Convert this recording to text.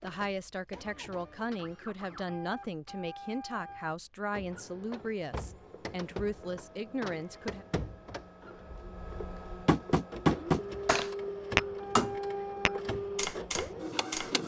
The highest architectural cunning could have done nothing to make Hintock House dry and salubrious, and ruthless ignorance could have...